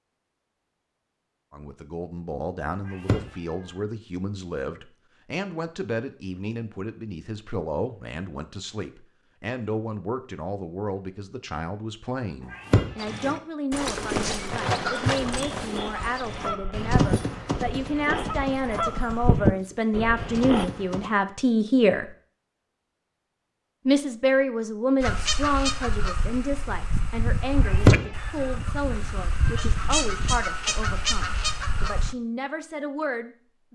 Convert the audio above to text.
along with the golden ball down in the little fields where the humans lived, and went to bed at evening and put it beneath his pillow and went to sleep. And no one worked in all the world because the child was playing. And I don't really know if I'm doing right. It may make me more adulterated than ever, but you can ask Diana to come over and spend the afternoon with you and have tea here. Mrs. Barry was a woman of strong prejudice and dislikes, and her anger was of the cold, sullen sort, which is always hardest to overcome. But she never said a word.